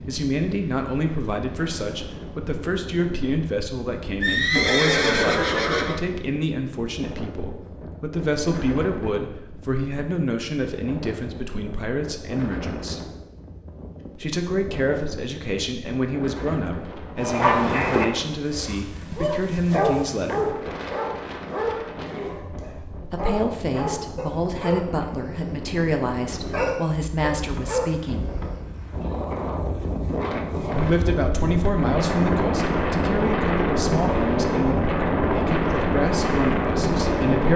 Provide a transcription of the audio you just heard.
His humanity not only provided for such, but the first European vessel that came in, he always obliged to take in the unfortunate people, let the vessel be what it would, for he had no notion of any difference between pirates and merchants. She took great care of his education, and when he was grown up, as he had an inclination to the sea, procured him the king's letter. A pale-faced, bald-headed butler had materialized while his master was speaking. He lived about 24 miles from the coast, to carry a couple of small arms in the brig, a couple of brass blunderbusses, and a pair